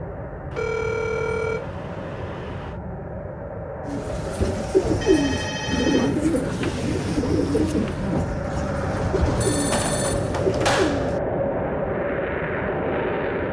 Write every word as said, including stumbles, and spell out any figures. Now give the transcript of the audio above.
(no speech)